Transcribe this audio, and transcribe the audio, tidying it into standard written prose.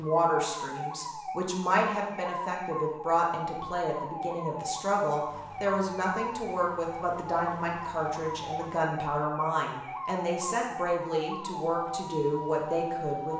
water streams, which might have been effective if brought into play at the beginning of the struggle, there was nothing to work with but the dynamite cartridge and the gunpowder mine, and they set bravely to work to do what they could with